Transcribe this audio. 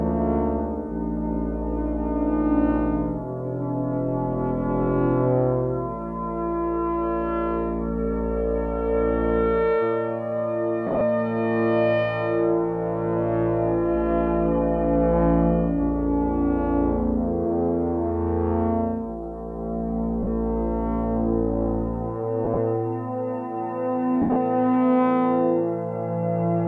(no speech)